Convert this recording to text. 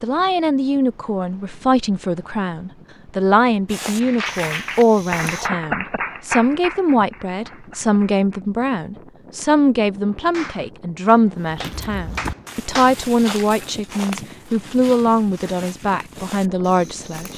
The lion and the unicorn were fighting for the crown. The lion beat the unicorn all round the town. Some gave them white bread, some gave them brown. Some gave them plum cake and drummed them out of town. He tied to one of the white chickens, who flew along with it on his back behind the large sledge.